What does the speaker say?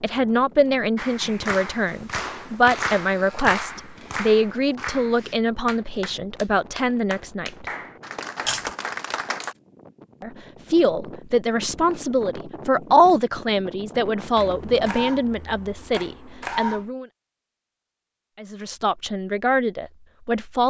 It had not been their intention to return, but, at my request, they agreed to look in upon the patient about 10 the next night. Feel that the responsibility for all the calamities that would follow the abandonment of the city and the ruin, as Rostopchín regarded it, would fall